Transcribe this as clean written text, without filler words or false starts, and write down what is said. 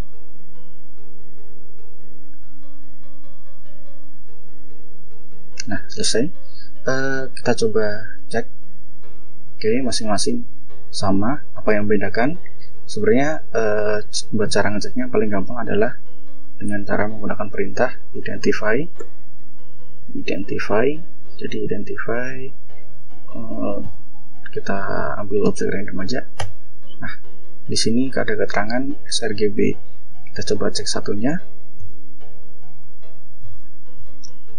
Nah, selesai. Kita coba cek. Oke, masing-masing sama. Apa yang membedakan? Sebenarnya buat cara ngeceknya paling gampang adalah dengan cara menggunakan perintah identify. Jadi identify, kita ambil objek random aja. Nah, di sini ada keterangan sRGB. Kita coba cek satunya.